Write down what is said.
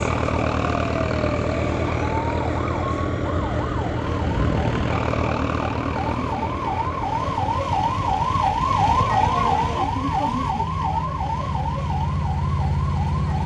(no speech)